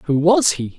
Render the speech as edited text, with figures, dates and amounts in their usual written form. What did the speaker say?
Who was he?